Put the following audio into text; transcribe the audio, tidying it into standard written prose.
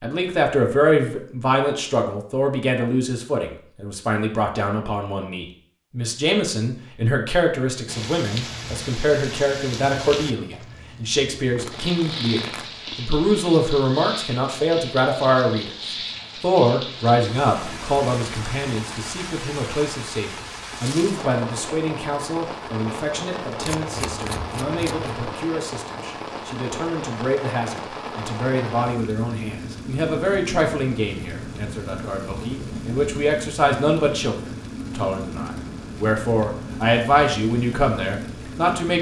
At length, after a very violent struggle, Thor began to lose his footing and was finally brought down upon one knee. Miss Jameson, in her Characteristics of Women, has compared her character with that of Cordelia in Shakespeare's King Lear. The perusal of her remarks cannot fail to gratify our readers. Thor, rising up, called on his companions to seek with him a place of safety. Unmoved by the dissuading counsel of an affectionate but timid sister, and unable to procure assistance, she determined to brave the hazard, and to bury the body with her own hands. "We have a very trifling game here," answered Utgard-Loki, "in which we exercise none but children, taller than I. Wherefore, I advise you, when you come there, not to make